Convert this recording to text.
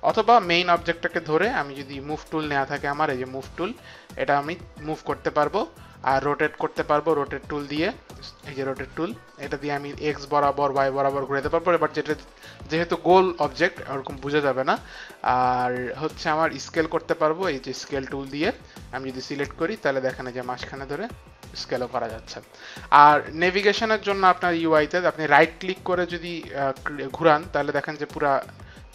অথবা মেইন অবজেক্টটাকে ধরে আমি যদি মুভ টুল নেওয়া থাকে আমার, এই যে মুভ টুল, এটা আমি মুভ করতে পারবো আর রোটেট করতে পারবো রোটেট টুল দিয়ে। এই যে রোটেট টুল, এটা দিয়ে আমি এক্স বরাবর ওয়াই বরাবর ঘুরাতে পারবো। এবার যেহেতু গোল অবজেক্ট ওরকম বোঝা যাবে না। আর হচ্ছে আমার স্কেল করতে পারবো, এই যে স্কেল টুল দিয়ে আমি যদি সিলেক্ট করি তাহলে দেখেন যে মাঝখানে ধরে স্কেলও করা যাচ্ছে। আর নেভিগেশনের জন্য আপনার ইউআইতে আপনি রাইট ক্লিক করে যদি ঘুরান তাহলে দেখেন যে পুরা